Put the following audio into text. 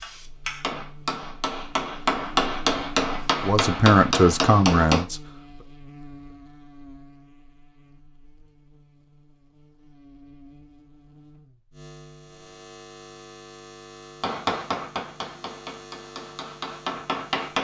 was apparent to his comrades.